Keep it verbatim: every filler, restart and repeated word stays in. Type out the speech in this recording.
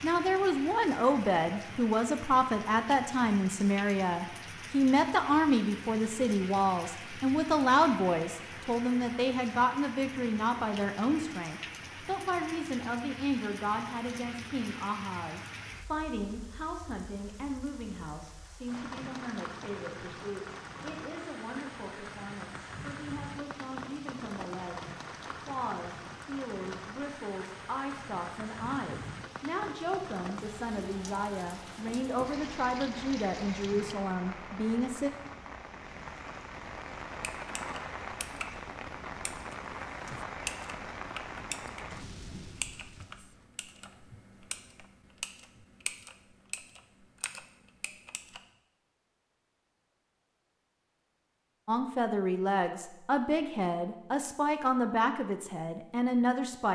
Now there was one Obed, who was a prophet at that time in Samaria. He met the army before the city walls, and with a loud voice told them that they had gotten the victory not by their own strength, but by reason of the anger God had against King Ahaz. Fighting, house hunting, and moving house seemed to be the hermit's favorite pursuit. It is a wonderful performance, for he has looked on even from the ledge. Claws, feelers, bristles, eye stalks, and eyes. Now Jotham, the son of Uzziah, reigned over the tribe of Judah in Jerusalem, being a city. Long feathery legs, a big head, a spike on the back of its head, and another spike